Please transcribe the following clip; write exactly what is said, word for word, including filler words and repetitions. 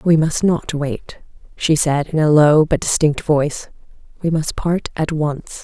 "We must not wait," she said in a low but distinct voice. "We must part at once."